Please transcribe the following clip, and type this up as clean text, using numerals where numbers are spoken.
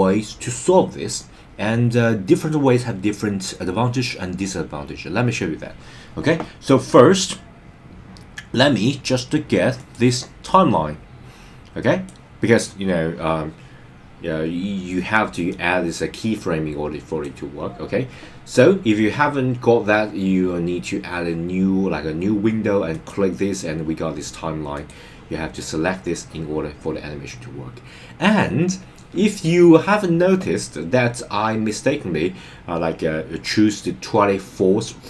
ways to solve this, and different ways have different advantage and disadvantage. Let me show you that. Okay, so first let me just get this timeline. Okay, because you have to add this keyframe in order for it to work. Okay, so if you haven't got that, you need to add a new window and click this, and we got this timeline. You have to select this in order for the animation to work. And if you haven't noticed that I mistakenly choose the 24th